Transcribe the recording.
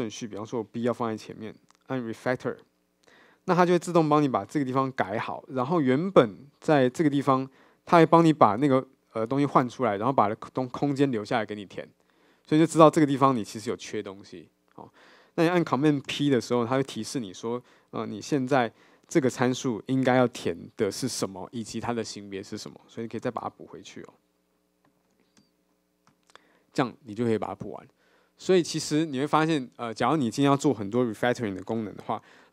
顺序，比方说我 B 要放在前面，按 refactor， 那它就会自动帮你把这个地方改好，然后原本在这个地方，它会帮你把那个东西换出来，然后把空间留下来给你填，所以就知道这个地方你其实有缺东西。好，那你按 Command P 的时候，它会提示你说，你现在这个参数应该要填的是什么，以及它的型别是什么，所以你可以再把它补回去哦。这样你就可以把它补完。所以其实你会发现，假如你今天要做很多 refactoring 的功能的话，